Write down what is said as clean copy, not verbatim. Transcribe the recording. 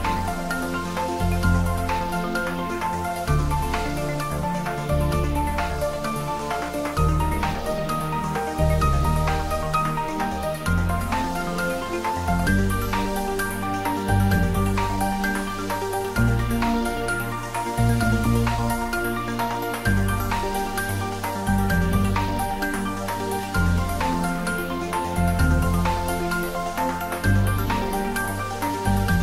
(no speech)